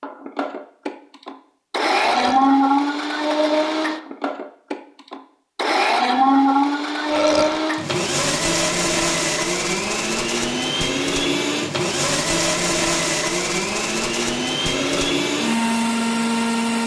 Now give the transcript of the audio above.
(no speech)